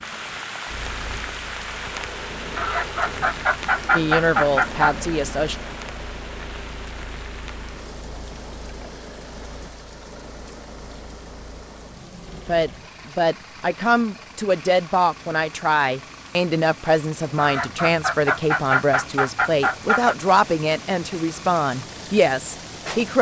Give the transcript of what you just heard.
The interval pad T associated. But I come to a dead balk when I try, and enough presence of mind to transfer the capon breast to his plate without dropping it and to respond. Yes, he